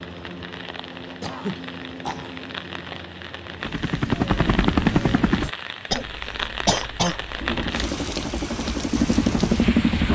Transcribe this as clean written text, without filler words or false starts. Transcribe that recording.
(no speech)